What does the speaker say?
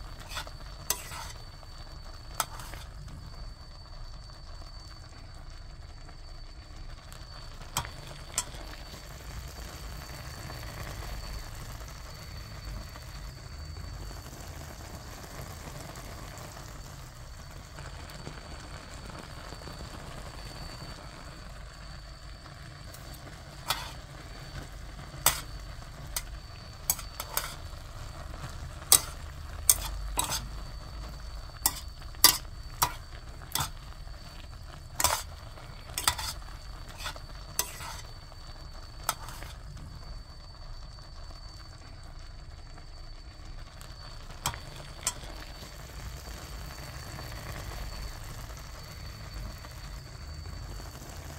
(no speech)